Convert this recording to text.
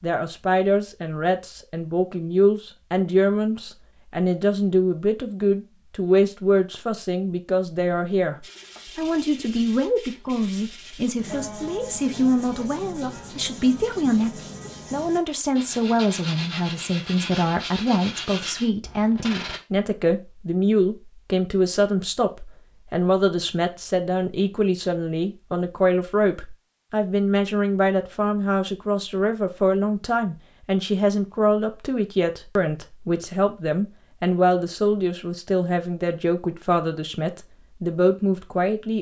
There are spiders and rats and balky mules and Germans, and it doesn't do a bit of good to waste words fussing because they are here. I want you to be well because, in the first place, if you are not well, I should be very unhappy. No one understands so well as a woman how to say things that are, at once, both sweet and deep. Netteke, the mule, came to a sudden stop, and Mother De Smet sat down equally suddenly on a coil of rope. I've been measuring by that farmhouse across the river for a long time, and she hasn't crawled up to it yet, which helped them, and while the soldiers were still having their joke with Father De Smet, the boat moved quietly